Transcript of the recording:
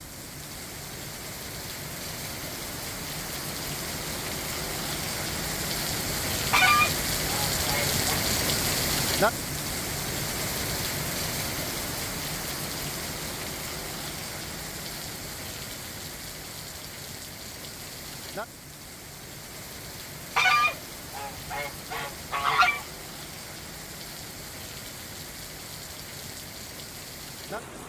Not